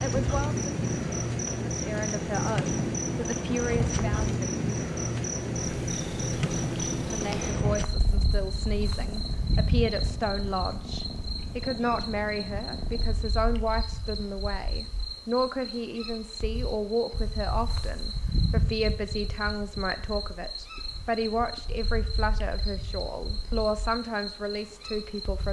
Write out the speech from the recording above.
It was while this errand of her own that the furious found him. The naked voiceless and still sneezing appeared at Stone Lodge. He could not marry her because his own wife stood in the way, nor could he even see or walk with her often, for fear busy tongues might talk of it. But he watched every flutter of her shawl. Law sometimes released 2 people from